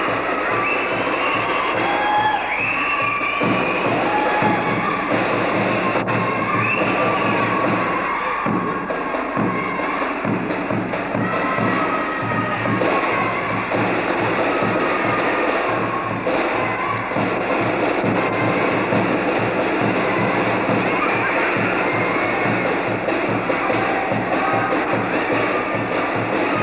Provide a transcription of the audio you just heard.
(no speech)